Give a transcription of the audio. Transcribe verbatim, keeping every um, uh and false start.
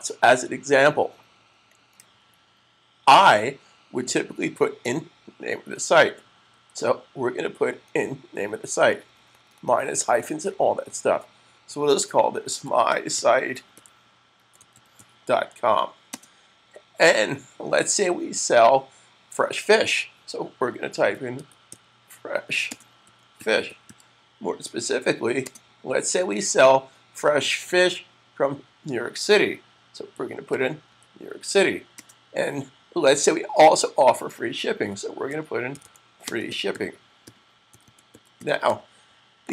So as an example, I would typically put in name of the site. So we're going to put in name of the site, minus hyphens and all that stuff. So we'll just call this my site dot com. And let's say we sell fresh fish. So we're going to type in fresh fish. More specifically, let's say we sell fresh fish from New York City. So we're going to put in New York City. And let's say we also offer free shipping. So we're going to put in free shipping. Now,